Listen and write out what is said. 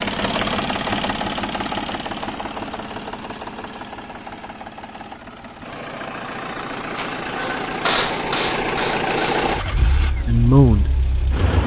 and moaned.